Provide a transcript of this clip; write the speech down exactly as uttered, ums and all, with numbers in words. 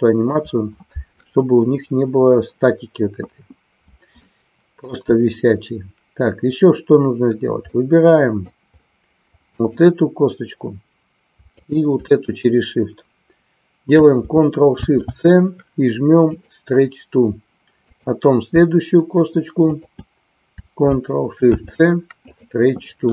эту анимацию, чтобы у них не было статики вот этой. Просто висячей. Так, еще что нужно сделать? Выбираем вот эту косточку и вот эту через Shift. Делаем контрол шифт си и жмем Stretch to. Потом следующую косточку контрол шифт си, Stretch to.